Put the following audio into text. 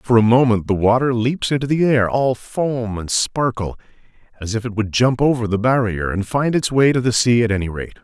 For a moment, the water leaps into the air, all foam and sparkle, as if it would jump over the barrier and find its way to the sea at any rate.